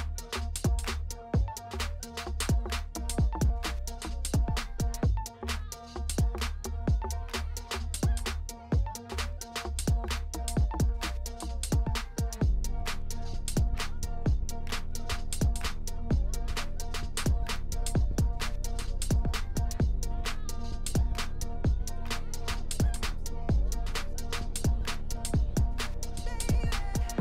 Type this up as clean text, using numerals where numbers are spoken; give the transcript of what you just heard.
(no speech)